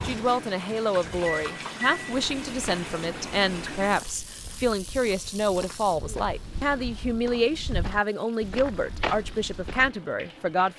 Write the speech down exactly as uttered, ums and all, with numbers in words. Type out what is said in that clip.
She dwelt in a halo of glory, half wishing to descend from it, and, perhaps, feeling curious to know what a fall was like. Had the humiliation of having only Gilbert, Archbishop of Canterbury, for God